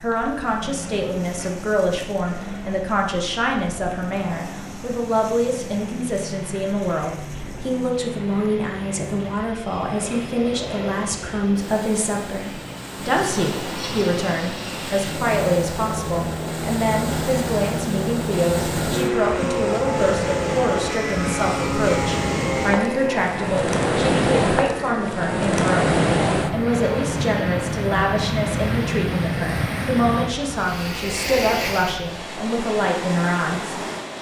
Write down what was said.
Her unconscious stateliness of girlish form and the conscious shyness of her manner were the loveliest inconsistency in the world. He looked with longing eyes at the waterfall as he finished the last crumbs of his supper. "Does he?" returned, as quietly as possible, and then, his glance meeting Theo's, she broke into a little burst of horror-stricken self-reproach. Finding her tractable, she became quite fond of her in her own, and was at least generous to lavishness in her treatment of her. The moment she saw me, she stood up blushing, and with a light in her eyes.